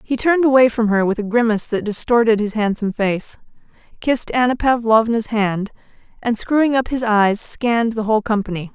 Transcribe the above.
He turned away from her with a grimace that distorted his handsome face, kissed Anna Pavlovna's hand, and screwing up his eyes, scanned the whole company.